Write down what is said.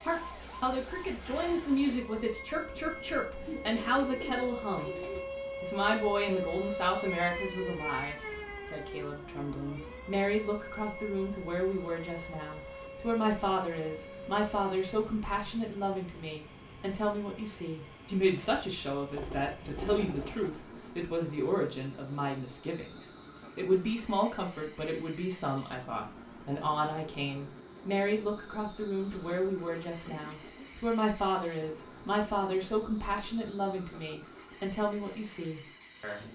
Hark! How the cricket joins the music with its chirp, chirp, chirp, and how the kettle hums. If my boy in the golden South Americas was alive, said Caleb, trembling. Mary, look across the room to where we were just now, to where my father is, my father so compassionate and loving to me, and tell me what you see. He made such a show of it that, to tell you the truth, it was the origin of my misgivings. It would be small comfort, but it would be some, I thought, and on I came. Mary, look across the room to where we were just now, to where my father is, my father so compassionate and loving to me, and tell me what you see.